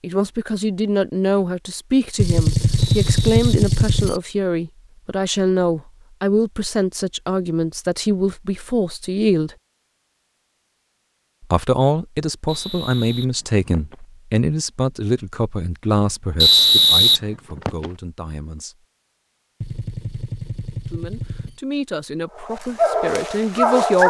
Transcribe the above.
It was because you did not know how to speak to him, he exclaimed in a passion of fury. But I shall know. I will present such arguments that he will be forced to yield. After all, it is possible I may be mistaken, and it is but a little copper and glass, perhaps, that I take for gold and diamonds. Gentlemen, to meet us in a proper spirit and give us your